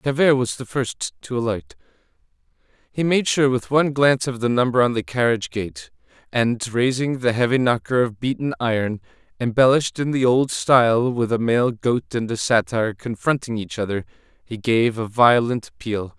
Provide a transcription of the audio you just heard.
Javert was the first to alight. He made sure with one glance of the number on the carriage gate, and, raising the heavy knocker of beaten iron, embellished in the old style with a male goat and a satyr confronting each other, he gave a violent peal.